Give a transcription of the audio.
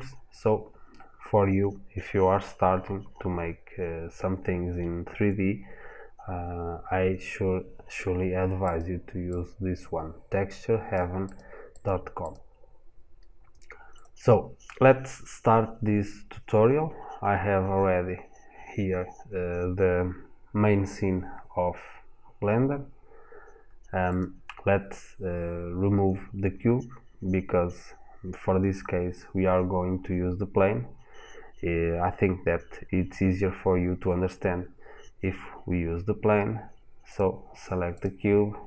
So for you, if you are starting to make some things in 3D, I surely advise you to use this one, textureheaven.com. So let's start this tutorial. I have already here the main scene of Blender. Let's remove the cube, because for this case we are going to use the plane. I think that it's easier for you to understand if we use the plane. So select the cube,